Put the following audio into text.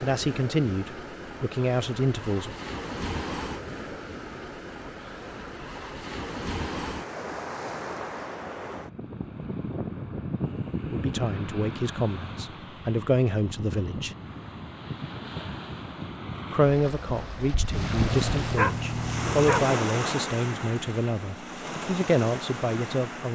And as he continued, looking out at intervals, it would be time to wake his comrades and of going home to the village. Crowing of a cock reached him from the distant village, followed by the long-sustained note of another, which was again answered by yet other